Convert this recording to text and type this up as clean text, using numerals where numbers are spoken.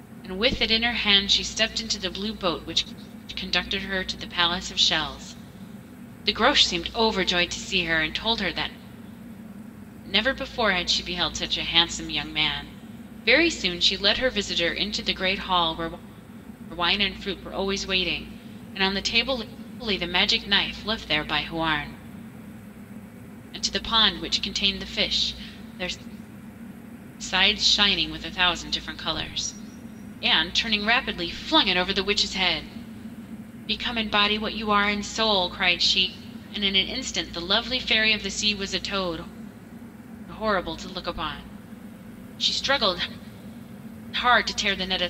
and with it in her hand she stepped into the blue boat which conducted her to the Palace of Shells. The Groac'h seemed overjoyed to see her, and told her that never before had she beheld such a handsome young man. Very soon she led her visitor into the great hall, where wine and fruit were always waiting, and on the table lay the magic knife left there by Houarn. And to the pond which contained the fish, their sides shining with 1,000 different colors. And, turning rapidly, flung it over the witch's head. "Become in body what you are in soul," cried she, and in an instant the lovely fairy of the sea was a toad, horrible to look upon. She struggled hard to tear the net